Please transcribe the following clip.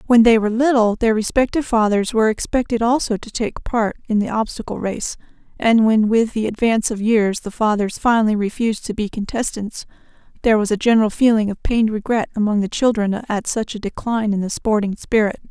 When they were little, their respective fathers were expected also to take part in the obstacle race, and when with the advance of years the fathers finally refused to be contestants, there was a general feeling of pained regret among the children at such a decline in the sporting spirit.